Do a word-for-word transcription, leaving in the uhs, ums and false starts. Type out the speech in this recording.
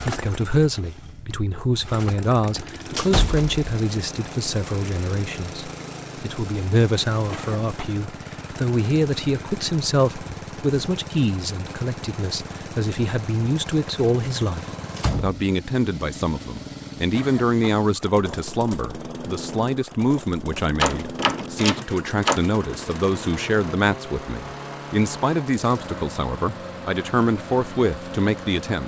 with Count of Hörseli, between whose family and ours a close friendship has existed for several generations. It will be a nervous hour for our pew, though we hear that he acquits himself with as much ease and collectedness as if he had been used to it all his life. Without being attended by some of them, and even during the hours devoted to slumber, the slightest movement which I made seemed to attract the notice of those who shared the mats with me. In spite of these obstacles, however, I determined forthwith to make the attempt.